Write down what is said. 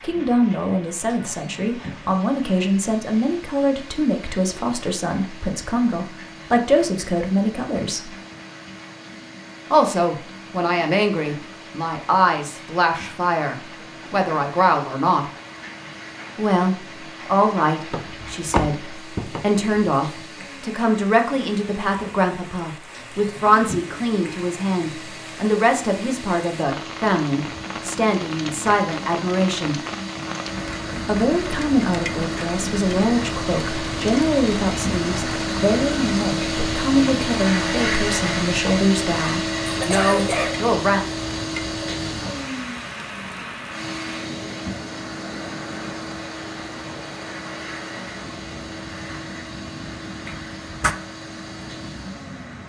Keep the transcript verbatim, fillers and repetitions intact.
King Domno in the seventh century on one occasion sent a many-colored tunic to his foster son, Prince Congal, like Joseph's coat of many colors. Also, when I am angry, my eyes flash fire, whether I growl or not. Well, all right, she said, and turned off, to come directly into the path of Grandpapa, with Phronsie clinging to his hand, and the rest of his part of the family standing in silent admiration. A very common article of dress was a large cloak, generally without sleeves, very long, but commonly covering the whole person from the shoulders down. No, you're a rat.